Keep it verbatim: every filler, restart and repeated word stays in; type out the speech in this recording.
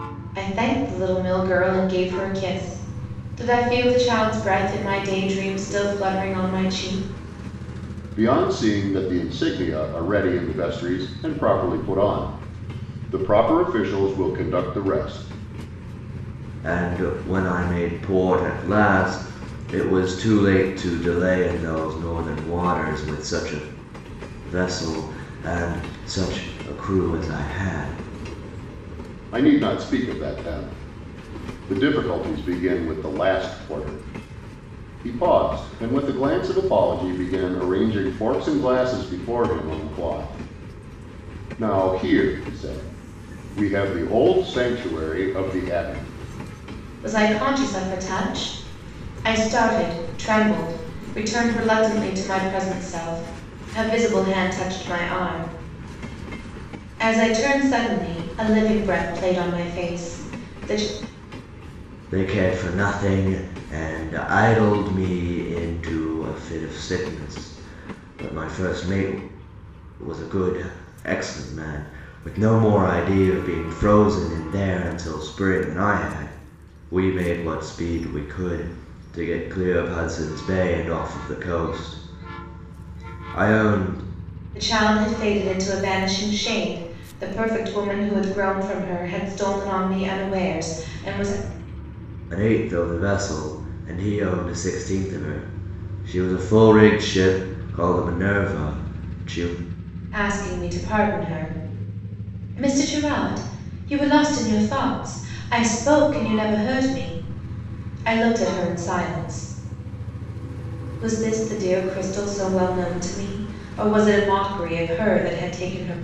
I thanked the little mill girl and gave her a kiss. Did I feel the child's breath in my daydream still fluttering on my cheek? Beyond seeing that the insignia are ready in the vestries and properly put on, the proper officials will conduct the rest. And when I made port at last, it was too late to delay in those northern waters with such a vessel and such a crew as I had. I need not speak of that then. The difficulties begin with the last quarter. He paused, and with a glance of apology began arranging forks and glasses before him on the cloth. Now here, he said, we have the old sanctuary of the abbey. Was I conscious of her touch? I started, trembled, returned reluctantly to my present self. A visible hand touched my arm. As I turned suddenly, a living breath played on my face. The They cared for nothing and idled me into a fit of sickness. But my first mate was a good, excellent man, with no more idea of being frozen in there until spring than I had. We made what speed we could to get clear of Hudson's Bay and off of the coast. I owned the child had faded into a vanishing shade. The perfect woman who had grown from her had stolen on me unawares, and was an eighth of the vessel, and he owned a sixteenth of her. She was a full-rigged ship called the Minerva. She asking me to pardon her. Mister Gerard, you were lost in your thoughts. I spoke and you never heard me. I looked at her in silence. Was this the dear crystal so well known to me, or was it a mockery of her that had taken her